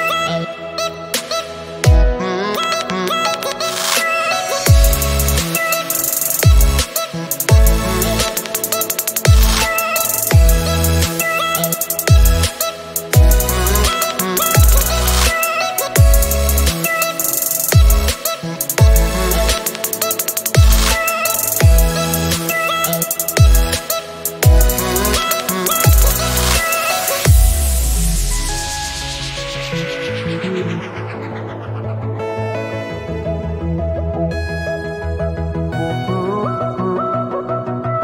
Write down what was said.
(no speech)